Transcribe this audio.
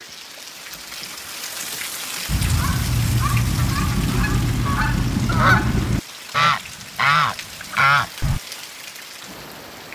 (no speech)